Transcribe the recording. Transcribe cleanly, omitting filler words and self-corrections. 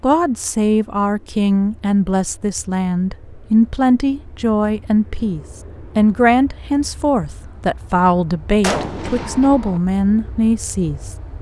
God save our King, and bless this land in plenty, joy, and peace, and grant henceforth that foul debate 'twixt noble men may cease.